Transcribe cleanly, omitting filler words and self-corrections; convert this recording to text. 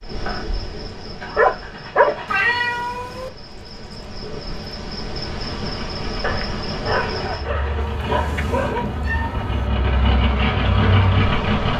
(no speech)